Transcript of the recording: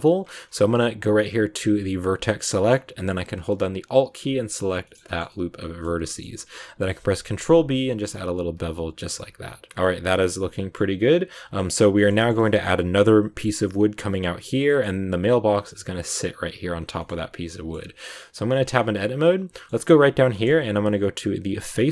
full. So I'm going to go right here to the vertex select, and then I can hold down the Alt key and select that loop of vertices. Then I can press Control B and just add a little bevel just like that. All right, that is looking pretty good. So we are now going to add another piece of wood coming out here, and the mailbox is going to sit right here on top of that piece of wood. So I'm going to tab into edit mode. Let's go right down here, and I'm going to go to the face